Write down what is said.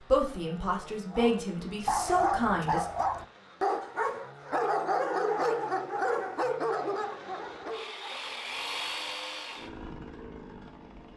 Both the impostors begged him to be so kind as...